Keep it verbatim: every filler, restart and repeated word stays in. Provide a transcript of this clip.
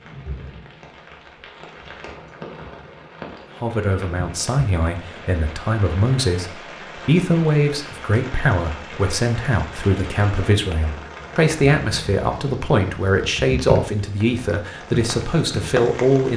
Hovered over Mount Sinai in the time of Moses, ether waves of great power were sent out through the camp of Israel. Trace the atmosphere up to the point where it shades off into the ether that is supposed to fill all